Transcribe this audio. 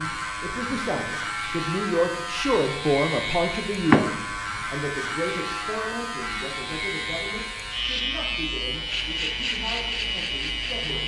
It was decided that New York should form a part of the Union, and that the great experiment in representative government should not begin with the two halves of the country separate.